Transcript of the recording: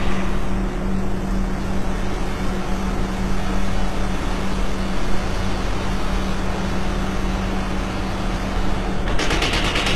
(no speech)